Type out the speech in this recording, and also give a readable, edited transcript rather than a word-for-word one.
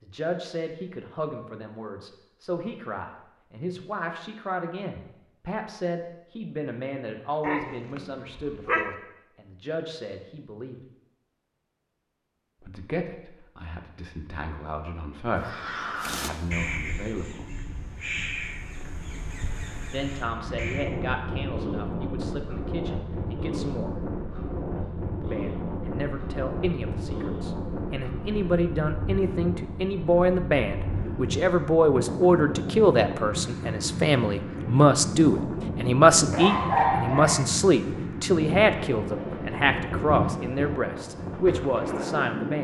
The judge said he could hug him for them words, so he cried, and his wife, she cried again. Pap said he'd been a man that had always been misunderstood before, and the judge said he believed it. But to get it, I had to disentangle Algernon first. I had no one available. Then Tom said he hadn't got candles enough, and he would slip in the kitchen and get some more. Band and never tell any of the secrets. And if anybody done anything to any boy in the band, whichever boy was ordered to kill that person and his family must do it. And he mustn't eat and he mustn't sleep till he had killed them and hacked a cross in their breasts, which was the sign of the band.